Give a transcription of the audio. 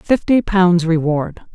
£50 reward.